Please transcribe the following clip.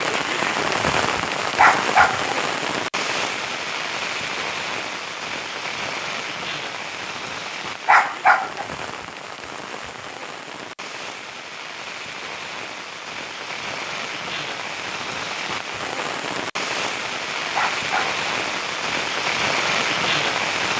(no speech)